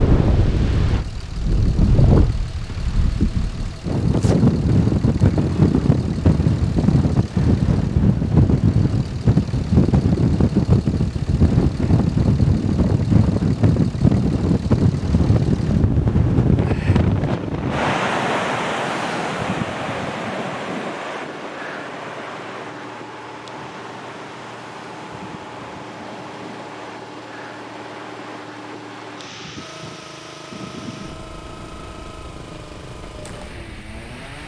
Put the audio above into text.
(no speech)